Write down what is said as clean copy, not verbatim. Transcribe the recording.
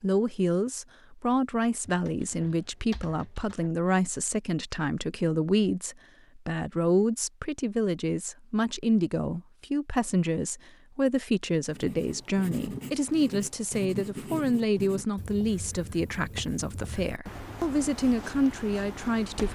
Low hills, broad rice valleys in which people are puddling the rice a second time to kill the weeds, bad roads, pretty villages, much indigo, few passengers were the features of the day's journey. It is needless to say that the foreign lady was not the least of the attractions of the fair. While visiting a country, I tried to